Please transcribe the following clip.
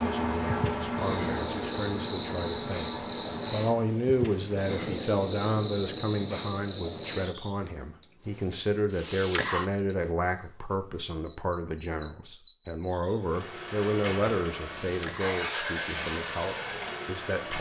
extraordinary. It's extraneously try to think. But all he knew was that if he fell down, those coming behind would tread upon him. He considered that there was denoted a lack of purpose on the part of the generals, and moreover, there were no letters of fate or gold speaking from the colors that